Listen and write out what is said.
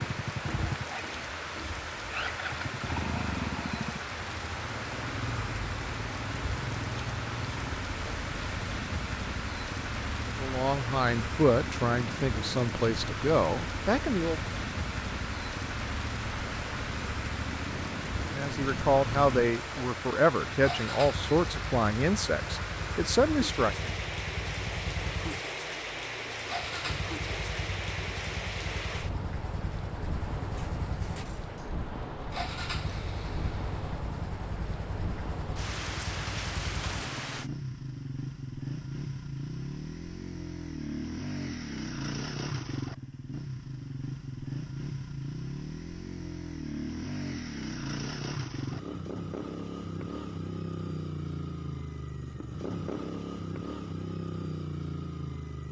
The long hind foot, trying to think of some place to go. Back in the old... As he recalled how they were forever catching all sorts of flying insects, it suddenly struck him.